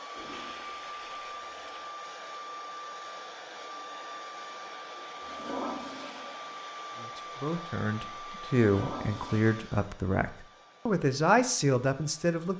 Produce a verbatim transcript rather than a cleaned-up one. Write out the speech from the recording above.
Bo turned to and cleared up the wreck with his eyes sealed up instead of looking